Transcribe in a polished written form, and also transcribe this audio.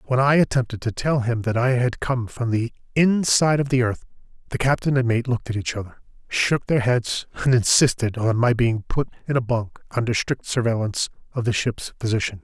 When I attempted to tell him that I had come from the inside of the earth, the captain and mate looked at each other, shook their heads, and insisted on my being put in a bunk under strict surveillance of the ship's physician.